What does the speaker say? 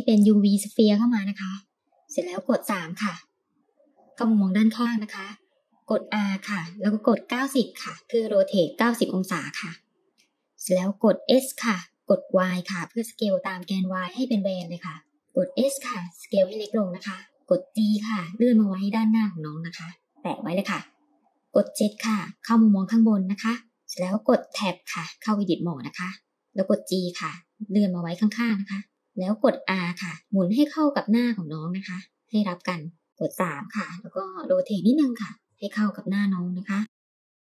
เป็น UV Sphere เข้ามานะคะเสร็จแล้วกด3ค่ะก็มองด้านข้างนะคะกด R ค่ะแล้วก็กด90ค่ะเพื่อ rotate 90 องศาค่ะเสร็จแล้วกด S ค่ะกด Y ค่ะเพื่อสเกลตามแกน Y ให้เป็นแบนเลยค่ะกด S ค่ะสเกลให้เล็กลงนะคะกด G ค่ะเลื่อนมาไว้ด้านหน้าของน้องนะคะแตะไว้เลยค่ะกด7ค่ะเข้ามุมมองข้างบนนะคะเสร็จแล้วกดแท็บค่ะเข้า Edit Mode นะคะแล้วกด G ค่ะเลื่อนมาไว้ข้างๆนะคะแล้วกด R ค่ะหมุนให้เข้ากับหน้าของน้องนะคะให้รับกันกด3ค่ะแล้วก็โรเทตนิดนึงค่ะให้เข้ากับหน้าน้องนะคะ